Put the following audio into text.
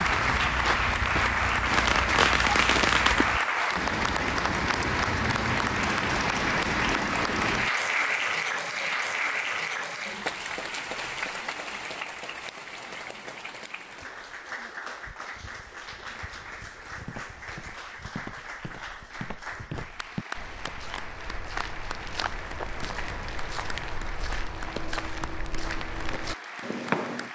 (no speech)